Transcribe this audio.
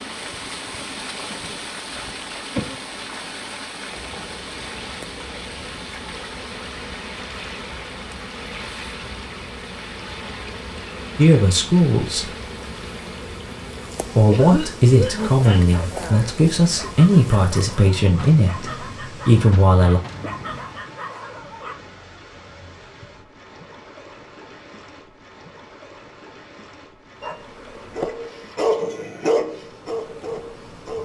Here are schools. Or what is it commonly that gives us any participation in it, even while